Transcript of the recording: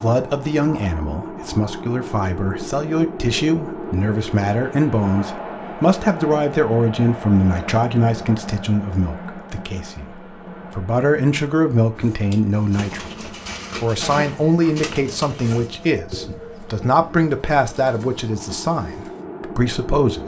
Blood of the young animal, its muscular fiber, cellular tissue, nervous matter, and bones must have derived their origin from the nitrogenized constituent of milk, the casein. For butter and sugar of milk contain no nitrogen. For a sign only indicates something which is, does not bring to pass that of which it is the sign, but presupposes